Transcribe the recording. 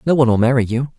No one will marry you.